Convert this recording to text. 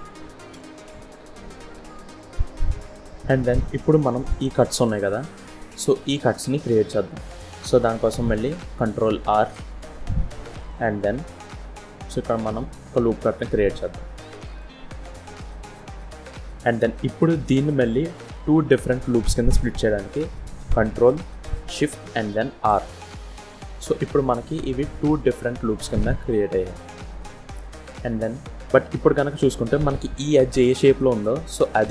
And then ఇప్పుడు మనం ఈ కట్స్ ఉన్నాయి కదా, సో ఈ కట్స్ని క్రియేట్ చేద్దాం. సో దానికోసం మళ్ళీ Ctrl+R అండ్ దెన్ సో ఇక్కడ మనం ఒక లూప్ కట్ని క్రియేట్ చేద్దాం. అండ్ దెన్ ఇప్పుడు దీన్ని మళ్ళీ 2 డిఫరెంట్ లూప్స్ కింద స్ప్లిట్ చేయడానికి Ctrl+Shift and then R. So ఇప్పుడు మనకి ఇవి 2 డిఫరెంట్ లూప్స్ కింద క్రియేట్ అయ్యాయి. అండ్ దెన్ బట్ ఇప్పుడు కనుక చూసుకుంటే మనకి ఈ ఎడ్జ్ ఏ షేప్లో ఉందో సో అది